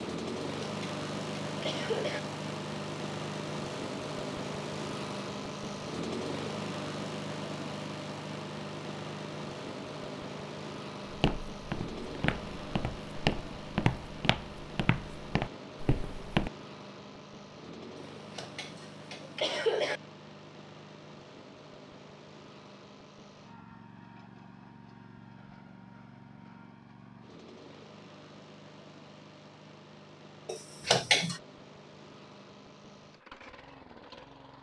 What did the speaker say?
(no speech)